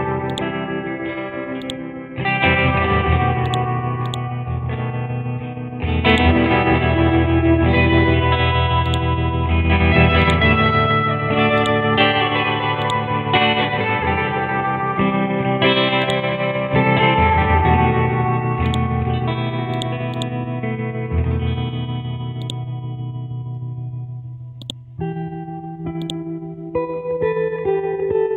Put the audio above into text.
(no speech)